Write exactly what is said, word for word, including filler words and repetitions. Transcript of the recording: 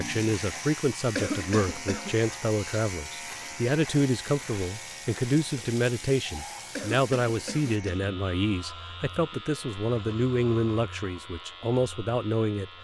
is a frequent subject of mirth with chance fellow travelers. The attitude is comfortable and conducive to meditation. Now that I was seated and at my ease, I felt that this was one of the New England luxuries which, almost without knowing it,